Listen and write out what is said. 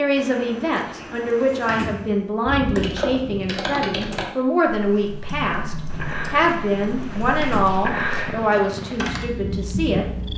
Series of events under which I have been blindly chafing and fretting for more than a week past have been, one and all, though I was too stupid to see it,